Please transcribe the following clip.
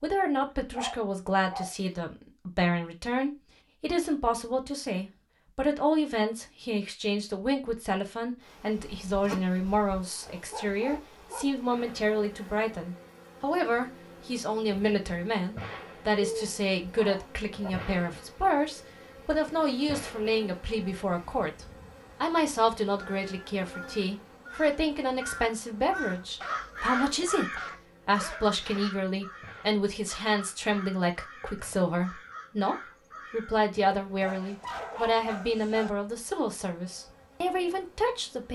Whether or not Petrushka was glad to see the Baron return, it is impossible to say, but at all events he exchanged a wink with Selifan, and his ordinary morose exterior seemed momentarily to brighten. However, he is only a military man, that is to say, good at clicking a pair of spurs, but of no use for laying a plea before a court. I myself do not greatly care for tea, for I think it an expensive beverage. How much is it? Asked Plushkin eagerly, and with his hands trembling like quicksilver. No, replied the other wearily, but I have been a member of the civil service. I never even touched the